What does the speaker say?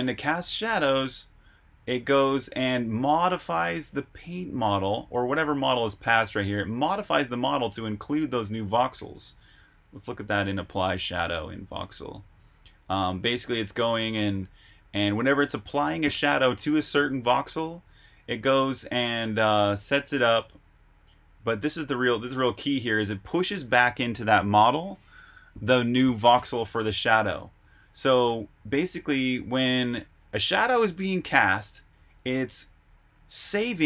And to cast shadows, it goes and modifies the paint model, or whatever model is passed right here. It modifies the model to include those new voxels. Let's look at that in apply shadow in voxel. Basically it's going and whenever it's applying a shadow to a certain voxel, it goes and sets it up. But this is the real key here, is it pushes back into that model the new voxel for the shadow. So basically when a shadow is being cast, it's saving